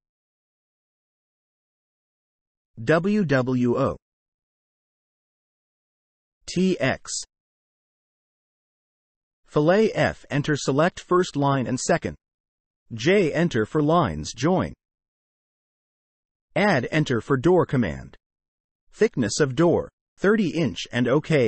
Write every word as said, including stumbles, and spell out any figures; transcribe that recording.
W W O T X Fillet F enter select first line and second. J enter for lines join. Add enter for door command. Thickness of door, thirty inch and OK.